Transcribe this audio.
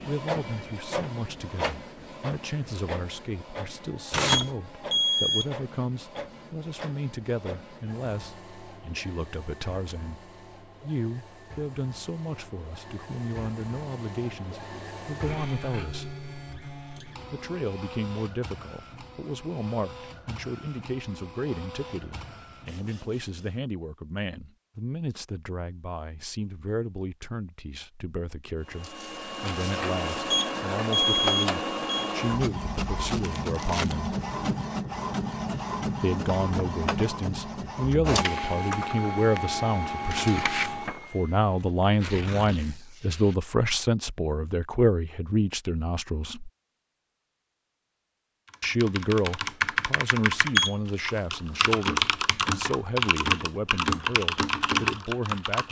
We have all been through so much together, and the chances of our escape are still so remote that whatever comes, let us remain together unless," and she looked up at Tarzan, "you, who have done so much for us to whom you are under no obligations, will go on without us." The trail became more difficult, but was well marked and showed indications of great antiquity, and in places the handiwork of man. The minutes that dragged by seemed veritable eternities to Bertha Kircher, and then at last, and almost with relief, she knew that the pursuers were upon them. They had gone no great distance when the others of the party became aware of the sounds of pursuit, for now the lions were whining as though the fresh scent spoor of their quarry had reached their nostrils. To shield the girl, Tarzan received one of the shafts in the shoulder, and so heavily had the weapon been hurled that it bore him back